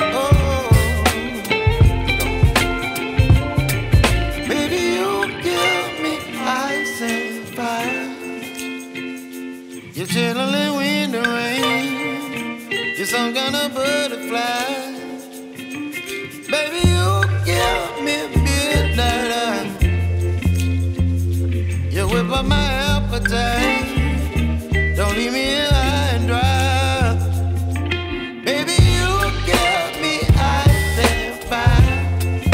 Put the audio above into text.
You're chilling in the rain. You're some kind of butterfly. Baby, you give me midnight. You whip up my appetite. Don't leave me here high and dry. Baby, you give me ice and fire.